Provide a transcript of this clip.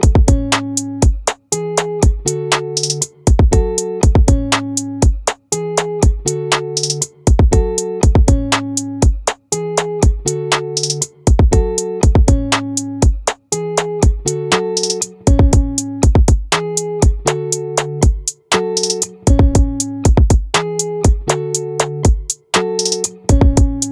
(no speech)